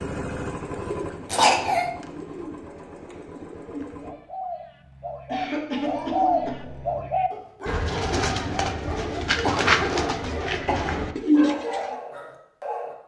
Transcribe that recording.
(no speech)